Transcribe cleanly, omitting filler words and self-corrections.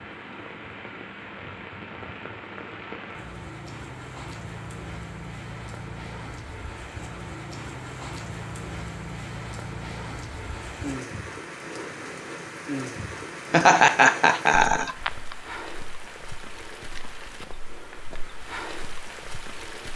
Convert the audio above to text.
(no speech)